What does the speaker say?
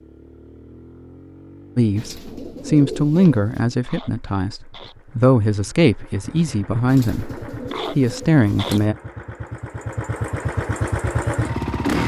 Leaves, seems to linger as if hypnotized, though his escape is easy behind him. He is staring at the man.